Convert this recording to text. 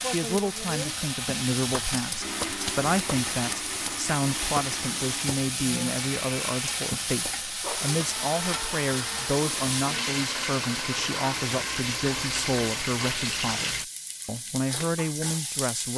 She has little time to think of that miserable past, but I think that, sound Protestant though she may be in every other article of faith, amidst all her prayers those are not the least fervent which she offers up for the guilty soul of her wretched father. When I heard a woman's dress